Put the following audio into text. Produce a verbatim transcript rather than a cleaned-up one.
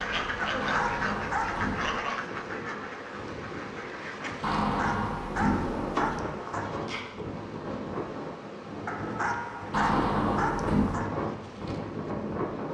(no speech)